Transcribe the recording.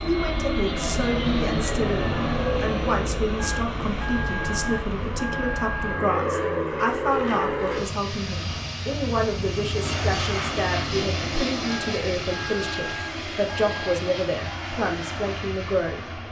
He went ahead slowly and steadily, and once when he stopped completely to sniff at a particular tuft of grass, I found out what was helping him. Any one of the vicious flashing stabs would have pinned him to the earth and finished him, but Jock was never there, Plums flanking the grove.